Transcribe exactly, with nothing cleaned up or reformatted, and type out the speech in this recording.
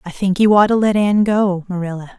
I think you ought to let Anne go, Marilla.